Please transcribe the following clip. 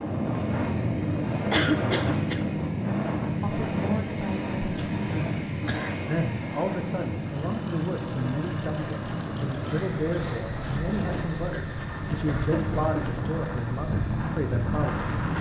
Then, all of a sudden, along in the woods came many stubby bears, with a little bear tail, and then had some butter, which he had just bought at the store for his mother, afraid that Carl